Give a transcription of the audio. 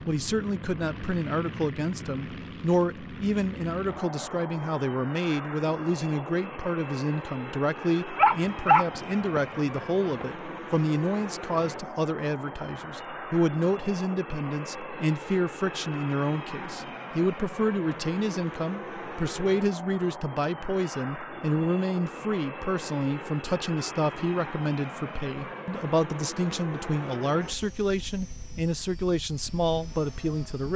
Well, he certainly could not print an article against them, nor even an article describing how they were made, without losing a great part of his income, directly and perhaps indirectly the whole of it, from the annoyance caused to other advertisers, who would note his independence and fear friction in their own case. He would prefer to retain his income, persuade his readers to buy poison, and remain free personally from touching the stuff he recommended for pay. About the distinction between a large circulation and a circulation small but appealing to the rich.